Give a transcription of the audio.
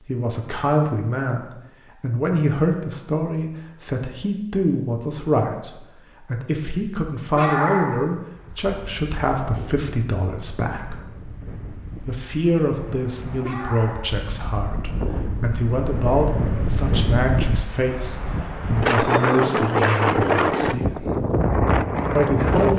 He was a kindly man, and when he heard the story, said he'd do what was right, and if he couldn't find an owner, Chuck should have the $50 back. The fear of this nearly broke Chuck's heart, and he went about with such an anxious face that it was a mercy anyone did not see it. But he stole